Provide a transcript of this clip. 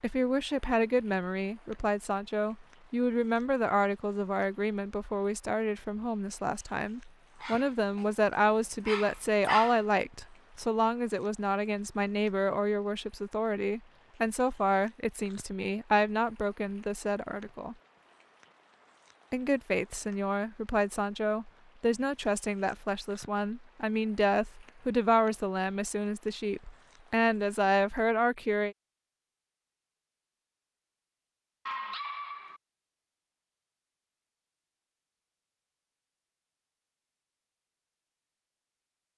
"If your worship had a good memory," replied Sancho, "you would remember the articles of our agreement before we started from home this last time. One of them was that I was to be let say all I liked, so long as it was not against my neighbour or your worship's authority, and so far, it seems to me, I have not broken the said article." "In good faith, señor," replied Sancho, "there's no trusting that fleshless one, I mean Death, who devours the lamb as soon as the sheep, and as I have heard our curate